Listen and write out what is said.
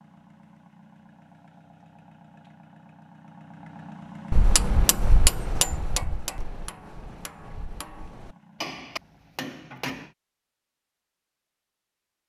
(no speech)